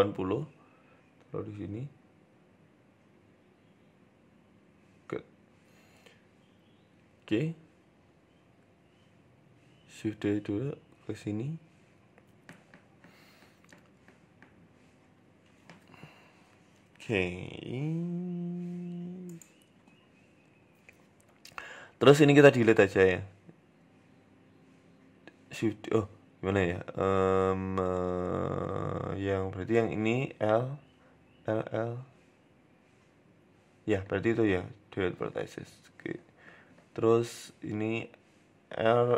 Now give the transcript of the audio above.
taruh di sini. Oke. Shift dari dulu ke sini. Oke. Terus ini kita delete aja ya. Shift, gimana ya? Yang berarti yang ini L. Ya, berarti itu ya, delete vertices. Oke. Terus ini R